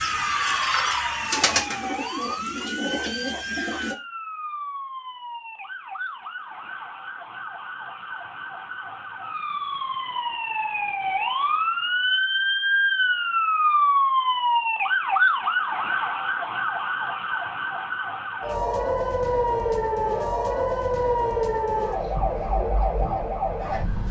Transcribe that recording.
(no speech)